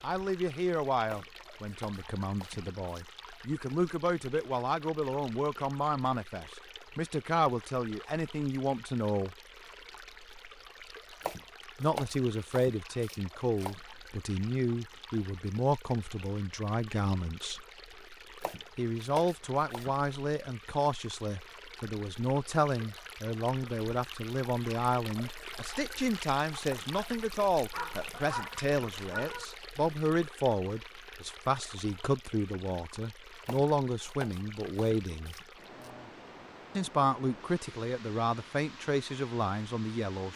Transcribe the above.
I'll leave you here a while, went on the commander to the boy. You can look about a bit while I go below and work on my manifest. Mr. Carr will tell you anything you want to know. Not that he was afraid of taking cold, but he knew he would be more comfortable in dry garments. He resolved to act wisely and cautiously, for there was no telling how long they would have to live on the island. A stitch in time saves nothing at all at present tailors' rates. Bob hurried forward as fast as he could through the water, no longer swimming but wading. Captain Spark looked critically at the rather faint traces of lines on the yellow